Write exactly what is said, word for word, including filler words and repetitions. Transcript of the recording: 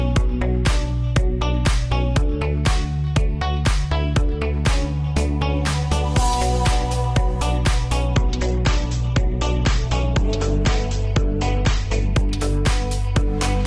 (no speech)